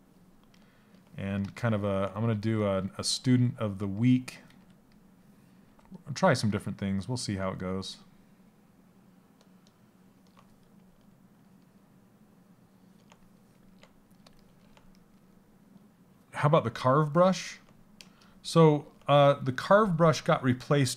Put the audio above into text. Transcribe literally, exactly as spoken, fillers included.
and kind of a, I'm going to do a, a student of the week. I'll try some different things. We'll see how it goes. How about the carve brush? So uh, the carve brush got replaced